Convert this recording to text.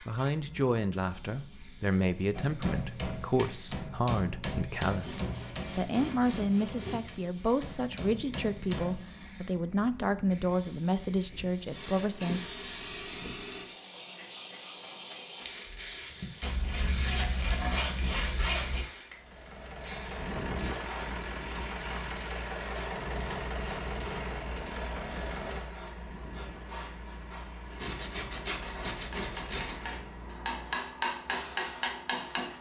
Behind joy and laughter, there may be a temperament, coarse, hard, and callous. But Aunt Martha and Mrs. Saxby are both such rigid church people that they would not darken the doors of the Methodist Church at Ploversaint.